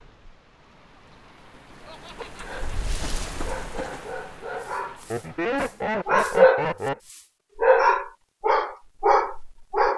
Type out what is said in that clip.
(no speech)